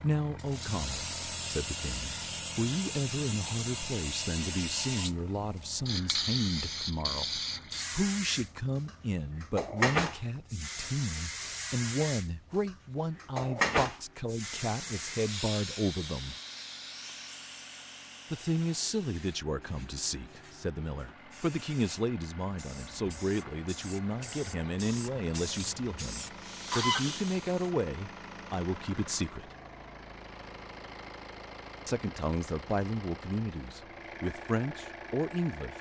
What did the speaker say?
"Now, O'Connell," said the king, "were you ever in a harder place than to be seeing your lot of sons hanged tomorrow? Who should come in but one cat and Tina, and one great one-eyed fox-colored cat with head barred over them." "The thing is silly that you are come to seek," said the miller, "for the king has laid his mind on him so greatly that you will not get him in any way unless you steal him. But if you can make out a way, I will keep it secret." Second tongues are bilingual communities. With French or English,